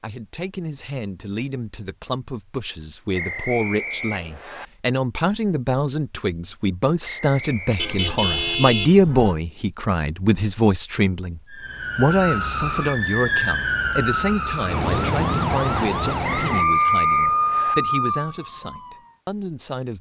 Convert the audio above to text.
I had taken his hand to lead him to the clump of bushes where the poor wretch lay, and on parting the boughs and twigs we both started back in horror. "My dear boy," he cried, with his voice trembling, "what I have suffered on your account!" At the same time I tried to find where Jack Penny was hiding, but he was out of sight. The London side of